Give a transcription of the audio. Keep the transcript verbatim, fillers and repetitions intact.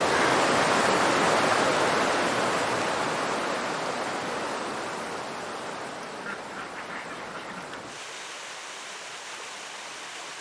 (no speech)